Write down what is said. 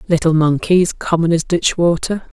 Little monkeys, common as ditch water.